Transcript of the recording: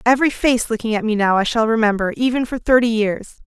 Every face looking at me now I shall remember, even for 30 years.